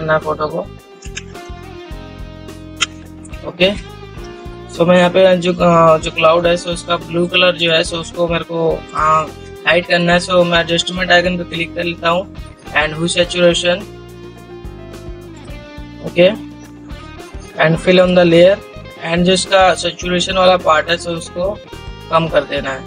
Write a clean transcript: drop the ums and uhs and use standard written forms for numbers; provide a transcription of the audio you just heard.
करना है फोटो को। ओके, सो मैं यहाँ पे जो क्लाउड है सो इसका ब्लू कलर जो है सो उसको मेरे को हाइड करना है। सो मैं एडजस्टमेंट आइकन पे क्लिक कर लेता हूँ and hue saturation, okay, and fill on the layer, and जो इसका सैचुरेशन वाला पार्ट है सो उसको कम कर देना है।